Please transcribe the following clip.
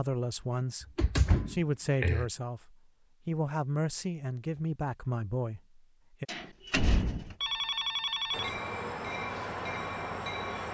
fatherless ones, she would say to herself, "He will have mercy and give me back my boy."